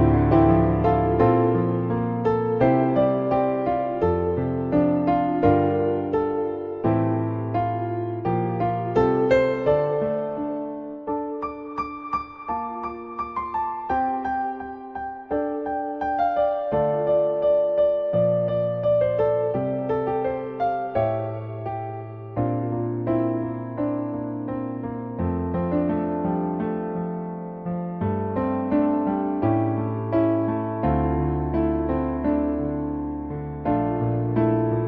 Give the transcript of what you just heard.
(no speech)